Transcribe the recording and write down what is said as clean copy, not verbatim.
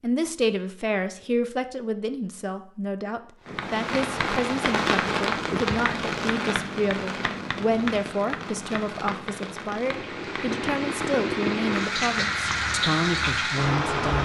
In this state of affairs, he reflected within himself, no doubt, that his presence in the capital could not be disagreeable. When, therefore, his term of office expired, he determined still to remain in the province. Time if it weren't done.